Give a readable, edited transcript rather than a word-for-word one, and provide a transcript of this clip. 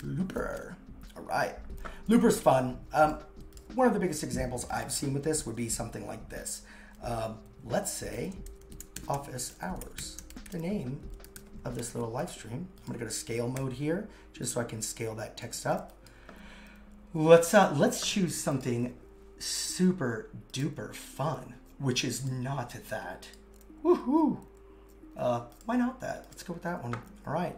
Looper. All right. Looper's fun. One of the biggest examples I've seen with this would be something like this. Let's say office hours. The name of this little live stream. I'm going to go to scale mode here just so I can scale that text up. Let's choose something super duper fun, which is not that. Woohoo! Why not that? Let's go with that one. All right.